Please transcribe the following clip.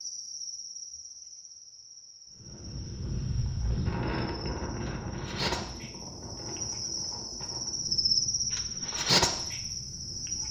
(no speech)